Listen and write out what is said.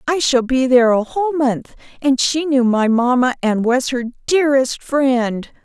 I shall be there a whole month, and she knew my mamma and was her dearest friend.